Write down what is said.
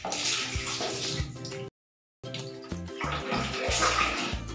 (no speech)